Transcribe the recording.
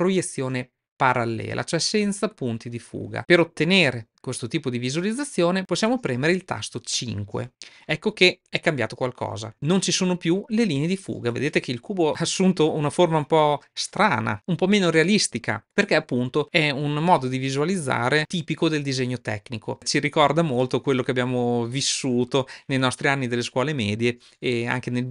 proiezione parallela, cioè senza punti di fuga. Per ottenere questo tipo di visualizzazione possiamo premere il tasto 5. Ecco che è cambiato qualcosa. Non ci sono più le linee di fuga. Vedete che il cubo ha assunto una forma un po' strana, un po' meno realistica, perché appunto è un modo di visualizzare tipico del disegno tecnico. Ci ricorda molto quello che abbiamo vissuto nei nostri anni delle scuole medie e anche nel